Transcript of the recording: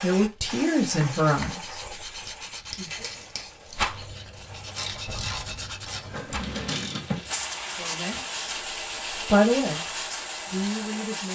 There were tears in her eyes. By the way, do you read as many